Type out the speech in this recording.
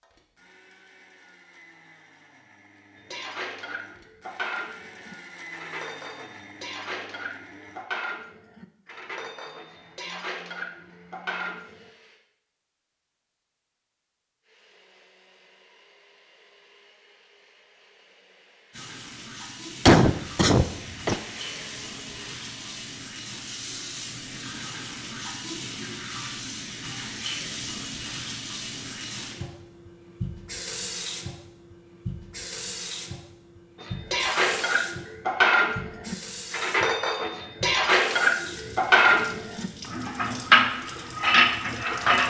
(no speech)